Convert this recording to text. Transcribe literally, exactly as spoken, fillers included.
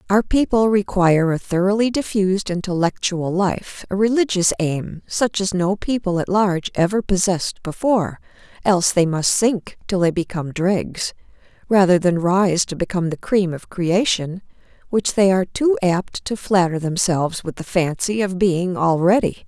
Our people require a thoroughly diffused intellectual life, a religious aim, such as no people at large ever possessed before, else they must sink till they become dregs, rather than rise to become the cream of creation, which they are too apt to flatter themselves with the fancy of being already.